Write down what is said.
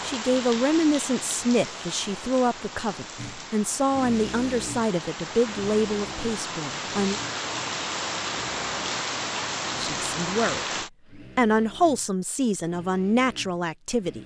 She gave a reminiscent sniff as she threw up the cover and saw on the underside of it a big label of pasteboard. She seemed worried. An unwholesome season of unnatural activity.